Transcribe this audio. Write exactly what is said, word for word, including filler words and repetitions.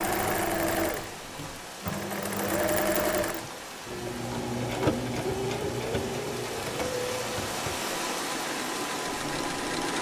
(no speech)